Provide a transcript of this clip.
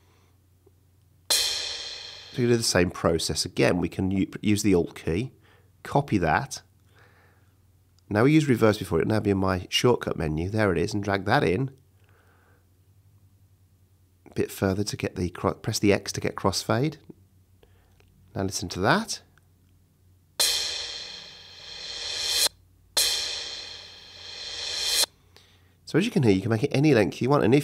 So we do the same process again. We can use the Alt key, copy that. Now we use reverse before, it will now be in my shortcut menu. There it is, and drag that in. A bit further to get the, press the X to get crossfade. Now listen to that. So as you can hear, you can make it any length you want, and if